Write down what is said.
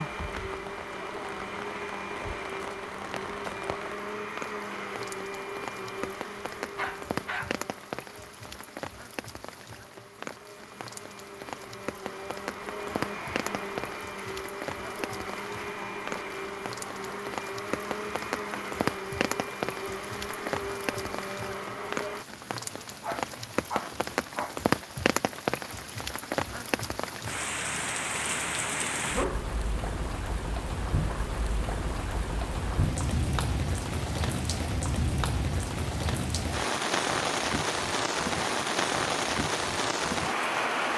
(no speech)